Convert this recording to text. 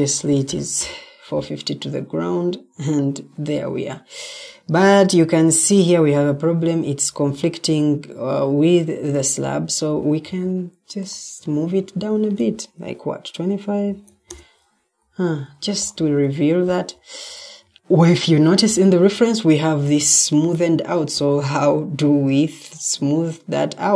Obviously it is 450 to the ground, and there we are. But you can see here we have a problem. It's conflicting with the slab, so we can just move it down a bit, like what, 25? Just to reveal that. Well, if you notice in the reference, we have this smoothened out. So how do we smooth that out?